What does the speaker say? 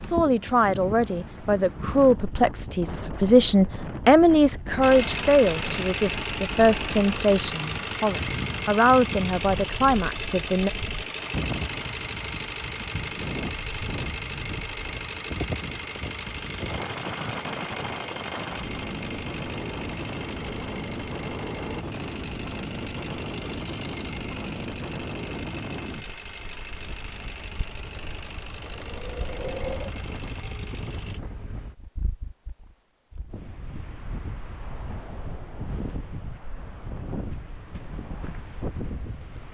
Sorely tried already by the cruel perplexities of her position, Emily's courage failed to resist the first sensation of horror, aroused in her by the climax of the